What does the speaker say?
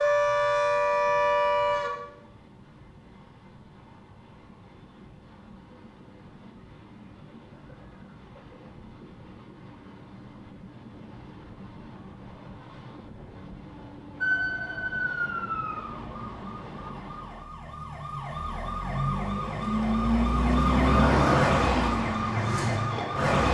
(no speech)